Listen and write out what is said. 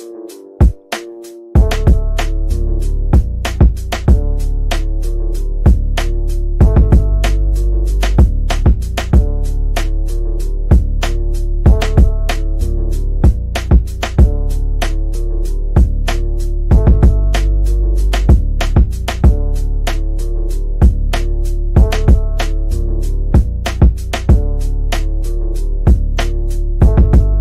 (no speech)